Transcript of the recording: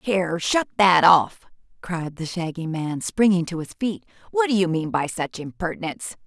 "Here, shut that off!" cried the Shaggy Man, springing to his feet. "What do you mean by such impertinence?